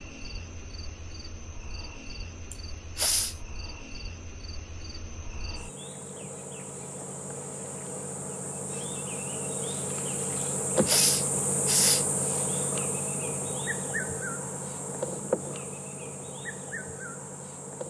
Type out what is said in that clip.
(no speech)